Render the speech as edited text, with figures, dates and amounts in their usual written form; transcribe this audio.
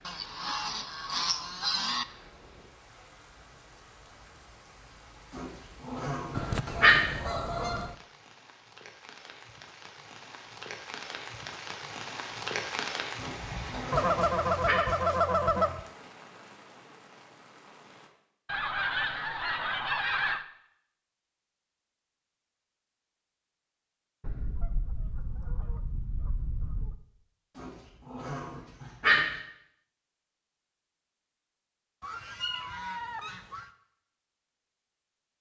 (no speech)